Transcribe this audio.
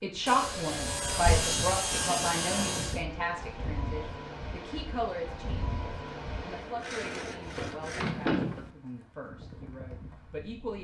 It shocked one by its abrupt but by no means fantastic transition. The key color is changing, and the fluctuating themes are well described from the first, he wrote, but equally